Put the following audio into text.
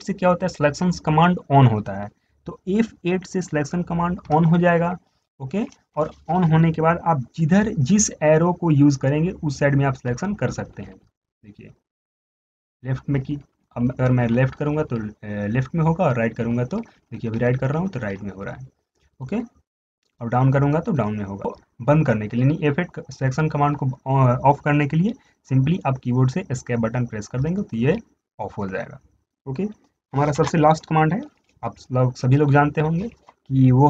से क्या होता है, सिलेक्शन कमांड ऑन होता है। तो F8 से सिलेक्शन कमांड ऑन हो जाएगा, ओके। और ऑन होने के बाद आप जिस एरो को यूज़ करेंगे उस साइड में आप सिलेक्शन कर सकते हैं। देखिए लेफ्ट में की, अब अगर मैं लेफ़्ट करूँगा तो लेफ़्ट में होगा और राइट करूँगा तो देखिए अभी राइट कर रहा हूँ तो राइट में हो रहा है, ओके। और डाउन करूँगा तो डाउन में होगा। बंद करने के लिए यानी F8 सिलेक्शन कमांड को ऑफ करने के लिए सिंपली आप कीबोर्ड से एस्केप बटन प्रेस कर देंगे तो ये ऑफ हो जाएगा, ओके। हमारा सबसे लास्ट कमांड है, आप लोग सभी लोग जानते होंगे कि वो